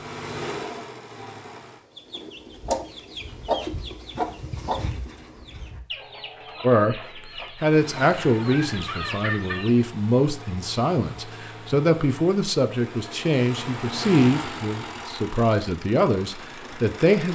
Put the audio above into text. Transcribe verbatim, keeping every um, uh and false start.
Work had its actual reasons for finding relief most in silence, so that before the subject was changed he perceived, with surprise at the others, that they had